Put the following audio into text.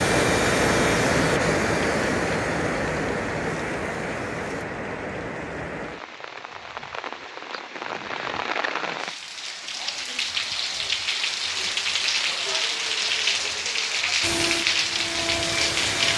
(no speech)